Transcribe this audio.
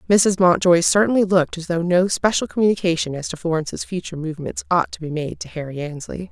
Mrs. Montjoy certainly looked as though no special communication as to Florence's future movements ought to be made to Harry Annesley.